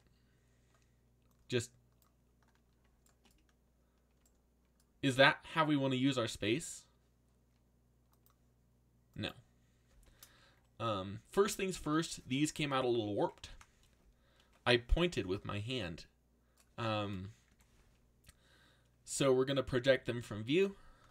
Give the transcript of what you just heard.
Just... Is that how we want to use our space? No. First things first, these came out a little warped. I pointed with my hand. So we're going to project them from view.